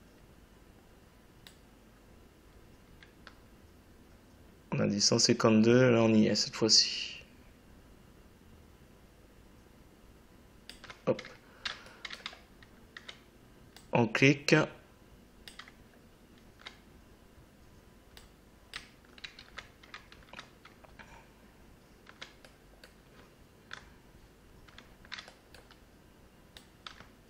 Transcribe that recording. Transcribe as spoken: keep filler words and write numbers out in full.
On a dit cent cinquante-deux, là on y est cette fois-ci. Hop. On clique.